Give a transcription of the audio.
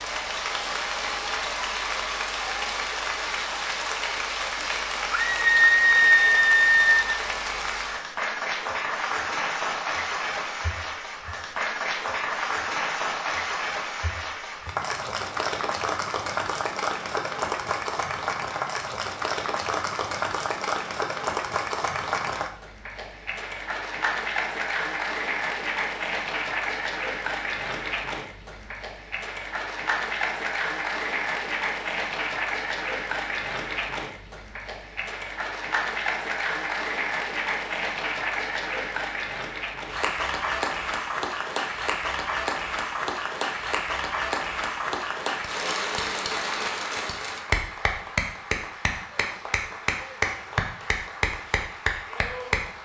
(no speech)